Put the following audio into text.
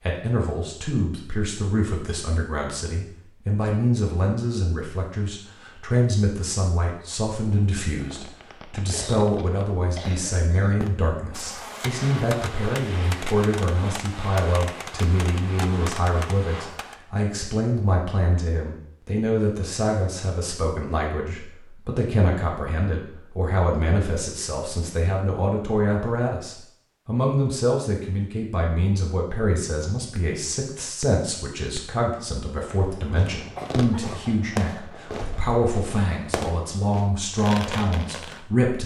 At intervals, tubes pierce the roof of this underground city, and by means of lenses and reflectors, transmit the sunlight softened and diffused to dispel what would otherwise be Cimmerian darkness. Listening back to Perry and reported our musty pile of, to me, meaningless hieroglyphics, I explained my plan to him. They know that the Sagas have a spoken language, but they cannot comprehend it, or how it manifests itself, since they have no auditory apparatus. Among themselves they communicate by means of what Perry says must be a sixth sense, which is cognizant of a fourth dimension. Huge neck, with powerful fangs, while its long, strong talons ripped